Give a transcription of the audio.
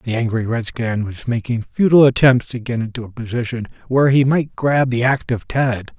The angry Redskin was making futile attempts to get into a position where he might grab the active Ted.